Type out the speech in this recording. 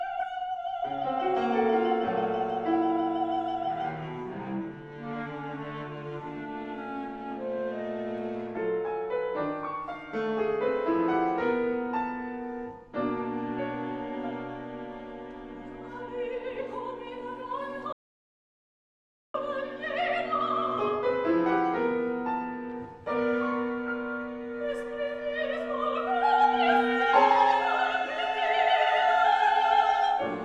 (no speech)